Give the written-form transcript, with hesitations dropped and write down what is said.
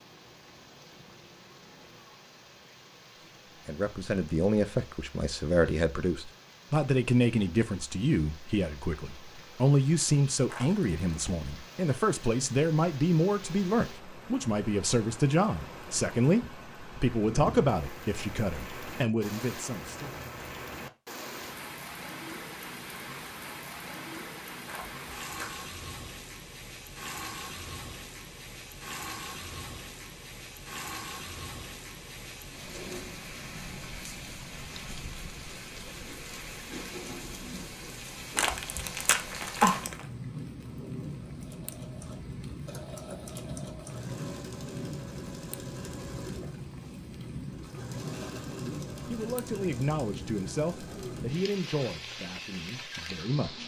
and represented the only effect which my severity had produced. Not that it can make any difference to you, he added quickly. Only you seemed so angry at him this morning. In the first place, there might be more to be learnt, which might be of service to John. Secondly, people would talk about it if she cut him, and would invent some story. Reluctantly acknowledged to himself that he had enjoyed the afternoon very much.